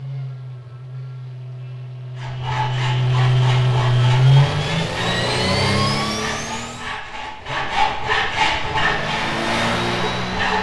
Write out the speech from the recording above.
(no speech)